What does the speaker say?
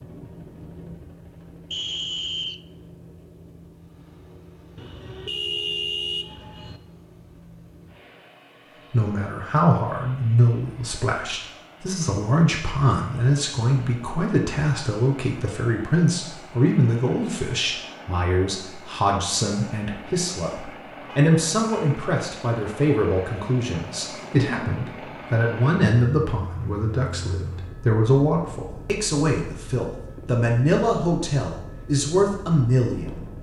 No matter how hard, no one will splash. This is a large pond, and it's going to be quite a task to locate the fairy prince, or even the goldfish. Myers, Hodgson, and Hislop, and am somewhat impressed by their favorable conclusions. It happened that at one end of the pond where the ducks lived, there was a waterfall. Takes away the filth. The Manila Hotel is worth $1 million.